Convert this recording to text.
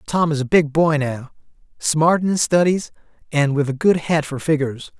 Tom is a big boy now, smart in his studies, and with a good head for figures.